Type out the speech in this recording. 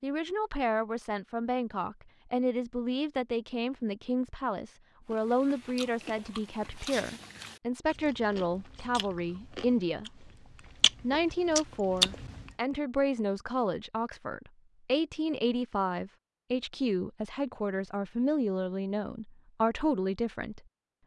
The original pair were sent from Bangkok, and it is believed that they came from the king's palace, where alone the breed are said to be kept pure. Inspector General, Cavalry, India. 1904. Entered Brasenose College, Oxford. 1885. HQ, as headquarters are familiarly known, are totally different.